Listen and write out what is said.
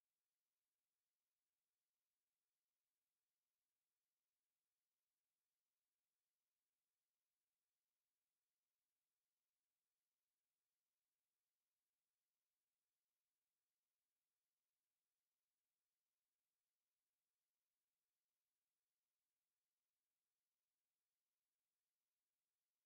(no speech)